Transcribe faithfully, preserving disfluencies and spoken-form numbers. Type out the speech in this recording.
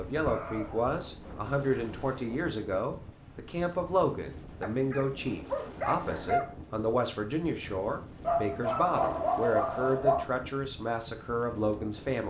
Yellow Creek was, a hundred and twenty years ago, the camp of Logan, the Mingo chief. Opposite, on the West Virginia shore, Baker's Bottom, where occurred the treacherous massacre of Logan's family.